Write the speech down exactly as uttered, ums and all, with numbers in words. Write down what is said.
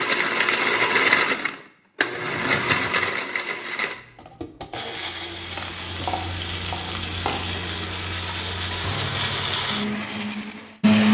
(no speech)